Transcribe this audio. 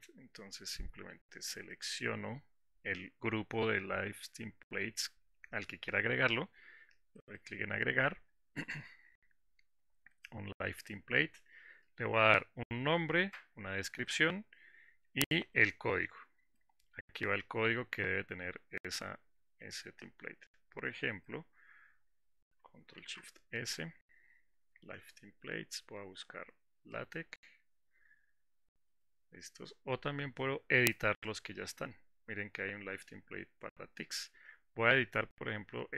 Entonces simplemente selecciono el grupo de Live Templates al que quiera agregarlo, le doy clic en agregar, un Live Template, le voy a dar un nombre, una descripción y el código. Aquí va el código que debe tener ese template. Por ejemplo, Control Shift S, Live Templates, voy a buscar LaTeX. Estos, o también puedo editar los que ya están. Miren que hay un Live Template para TIX. Voy a editar, por ejemplo,